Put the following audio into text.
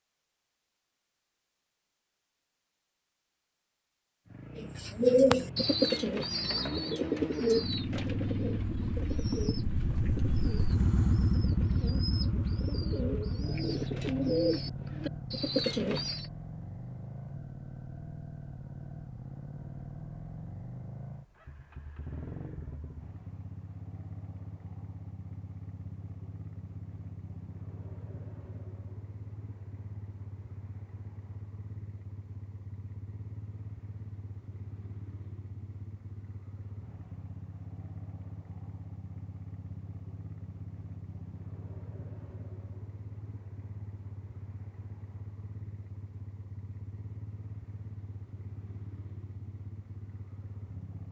(no speech)